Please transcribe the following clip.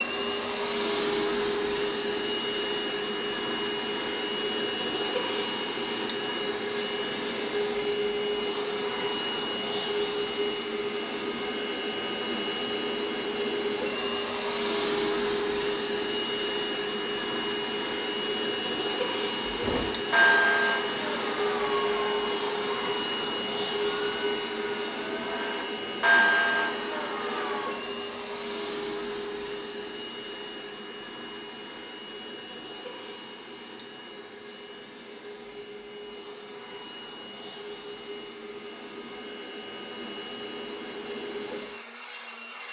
(no speech)